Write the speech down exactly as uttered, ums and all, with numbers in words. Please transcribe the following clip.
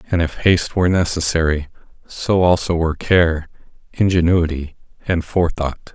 and if haste were necessary, so also were care, ingenuity, and forethought.